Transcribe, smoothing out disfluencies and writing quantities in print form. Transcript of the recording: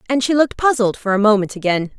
and she looked puzzled for a moment again.